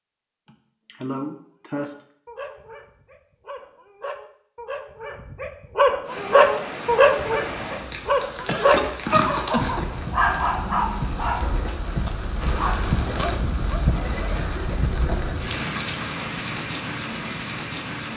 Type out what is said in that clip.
Hello, test.